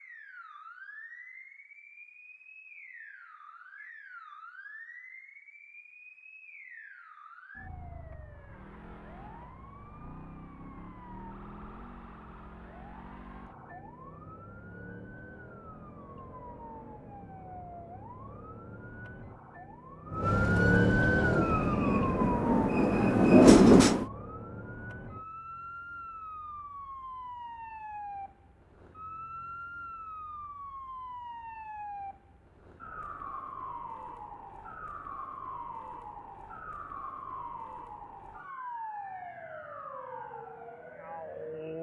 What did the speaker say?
(no speech)